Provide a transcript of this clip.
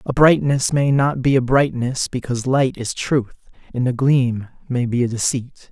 A brightness may not be a brightness because light is truth, and a gleam may be a deceit.